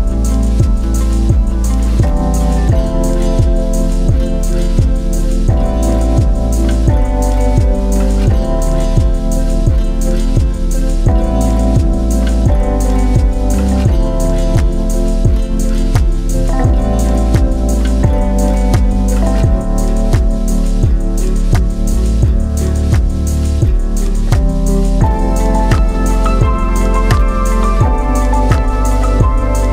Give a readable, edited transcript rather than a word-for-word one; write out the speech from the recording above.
(no speech)